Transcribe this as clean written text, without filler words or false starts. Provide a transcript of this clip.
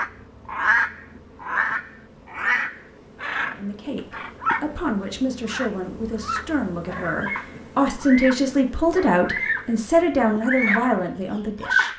and the cake, upon which Mr. Sherwin, with a stern look at her, ostentatiously pulled it out and set it down rather violently on the dish.